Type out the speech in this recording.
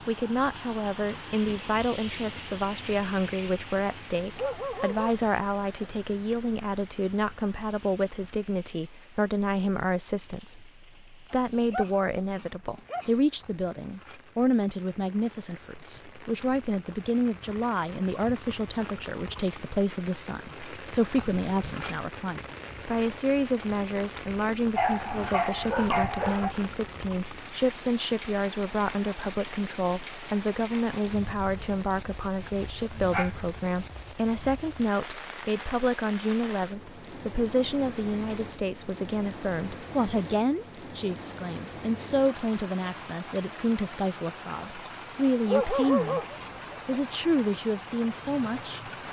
We could not, however, in these vital interests of Austria-Hungary which were at stake, advise our ally to take a yielding attitude not compatible with his dignity, nor deny him our assistance. That made the war inevitable. They reached the building, ornamented with magnificent fruits, which ripen at the beginning of July in the artificial temperature which takes the place of the sun, so frequently absent in our climate. By a series of measures enlarging the principles of the Shipping Act of 1916, ships and shipyards were brought under public control, and the government was empowered to embark upon a great shipbuilding program. In a second note, made public on June 11th, the position of the United States was again affirmed. "What, again?" she exclaimed, in so plaintive an accent that it seemed to stifle a sob. "Really, you pain me. Is it true that you have seen so much?